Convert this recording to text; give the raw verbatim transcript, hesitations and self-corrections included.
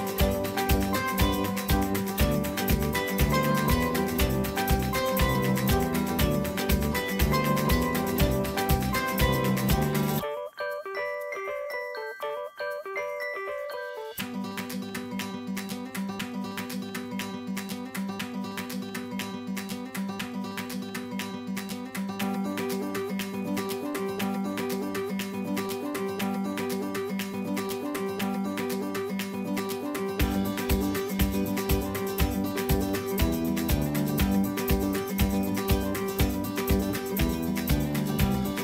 (no speech)